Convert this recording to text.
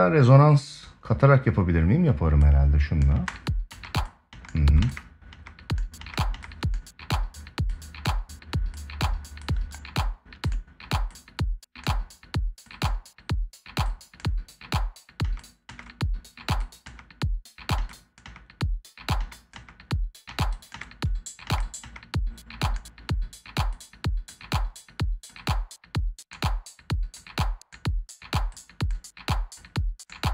Rezonans katarak yapabilir miyim? Yaparım herhalde şununla.